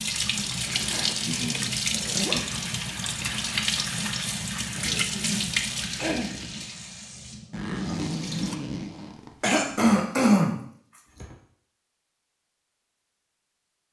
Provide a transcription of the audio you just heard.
(no speech)